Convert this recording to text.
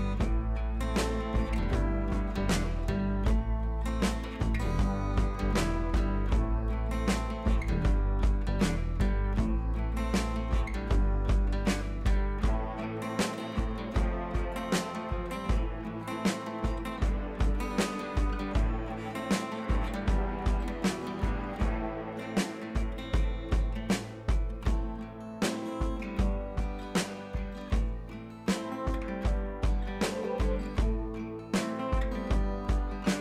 (no speech)